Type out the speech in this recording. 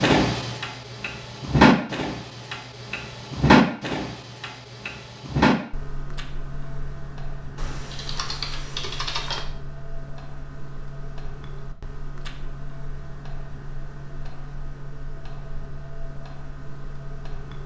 (no speech)